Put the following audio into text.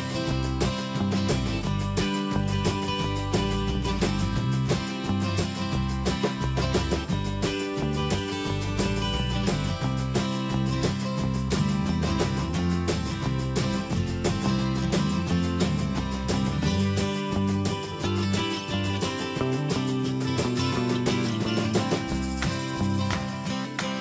(no speech)